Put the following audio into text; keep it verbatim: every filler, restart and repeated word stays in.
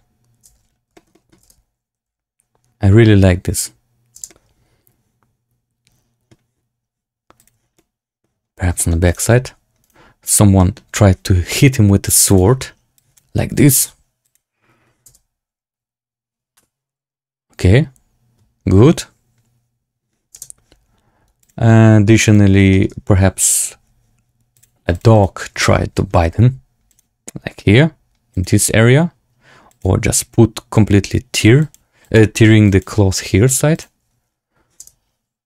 I really like this. Perhaps on the backside, someone tried to hit him with a sword, like this. Okay, good. Additionally, perhaps a dog tried to bite him, like here, in this area, or just put completely tear, uh, tearing the cloth here side.